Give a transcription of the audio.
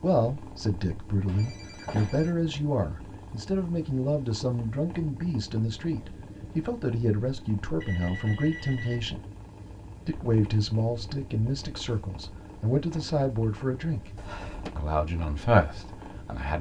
"Well," said Dick, brutally, "you're better as you are, instead of making love to some drunken beast in the street." He felt that he had rescued Torpenhow from great temptation. Dick waved his maul stick in mystic circles and went to the sideboard for a drink. "Algernon's first, and I had